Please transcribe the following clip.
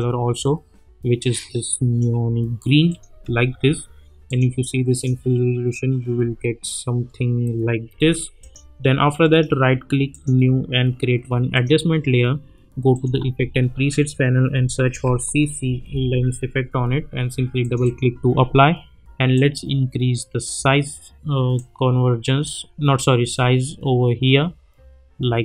also, which is this neon green like this. And if you see this in full resolution, you will get something like this. Then after that, right click new and create one adjustment layer. Go to the effect and presets panel and search for CC lens effect on it, and simply double click to apply. And let's increase the size size over here like